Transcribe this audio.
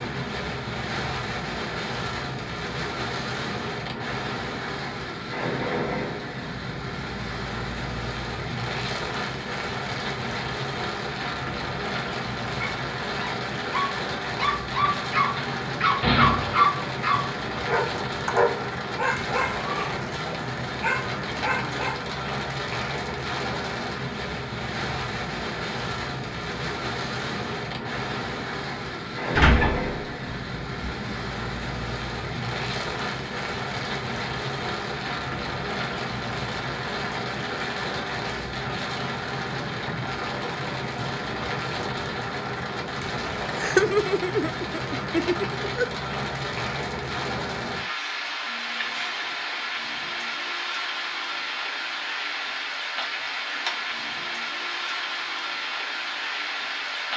(no speech)